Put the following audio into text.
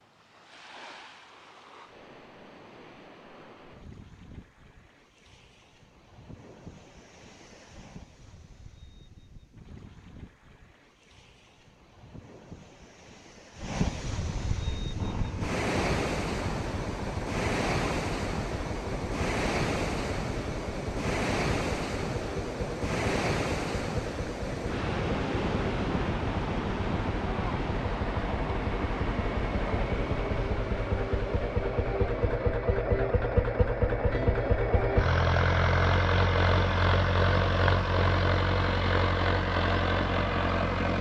(no speech)